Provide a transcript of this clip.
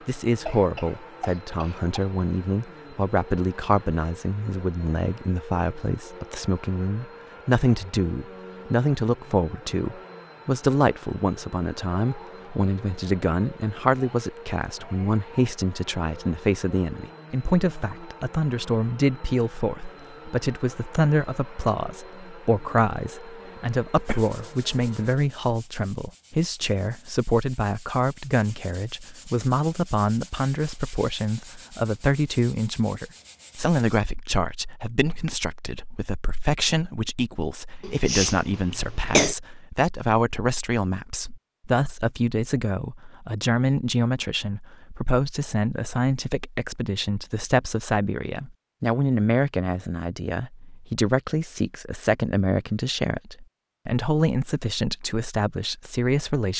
"This is horrible," said Tom Hunter one evening, while rapidly carbonizing his wooden leg in the fireplace of the smoking room. "Nothing to do, nothing to look forward to. It was delightful once upon a time. One invented a gun, and hardly was it cast when one hastened to try it in the face of the enemy." In point of fact, a thunderstorm did peal forth, but it was the thunder of applause, or cries, and of uproar which made the very hall tremble. His chair, supported by a carved gun carriage, was modelled upon the ponderous proportions of a 32-inch mortar. Selenographic charts have been constructed with a perfection which equals, if it does not even surpass, that of our terrestrial maps. Thus, a few days ago, a German geometrician proposed to send a scientific expedition to the steppes of Siberia. Now, when an American has an idea, he directly seeks a second American to share it. And wholly insufficient to establish serious relations